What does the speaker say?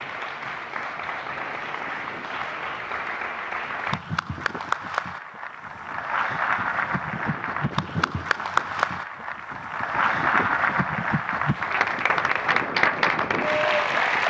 (no speech)